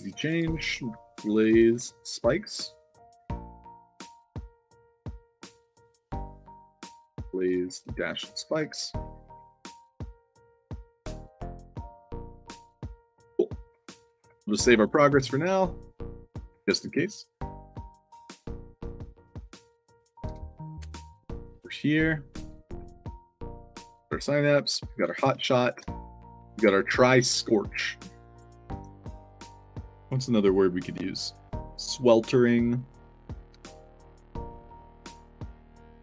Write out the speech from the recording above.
Easy change. Blaze spikes. Blaze dash spikes. Cool. We'll just save our progress for now, just in case. We're here. Our synapse. We got our hot shot. We got our tri-scorch. What's another word we could use? Sweltering.